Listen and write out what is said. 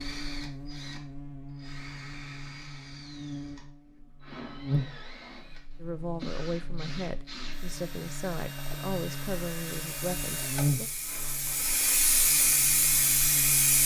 The revolver away from my head and stepping aside, always covering me with his weapon.